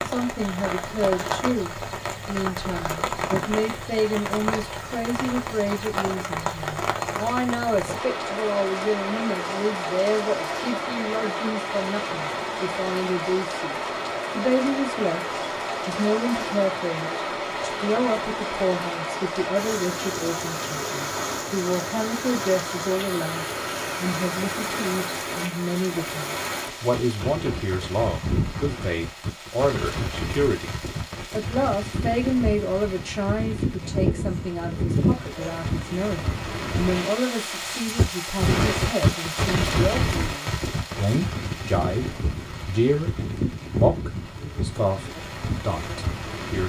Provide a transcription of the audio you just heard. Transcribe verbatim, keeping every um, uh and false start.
Something had occurred, too, meantime, that made Fagin almost crazy with rage at losing him. I know a spectacle I was in him that lives there what keep you lodgings for nothing, if I introduce you. The baby was left, with no one to care for it, to grow up at the poorhouse with the other wretched orphan children, who wore calico dresses all alike, and had little to eat and many victims. What is wanted here is law, good faith, order, security. At last, Fagin made Oliver try if he could take something out of his pocket without his knowing, and when Oliver succeeded, he patted his head and seemed well pleased. Then, jibe, jeer, mock, scoff, taunt. Here's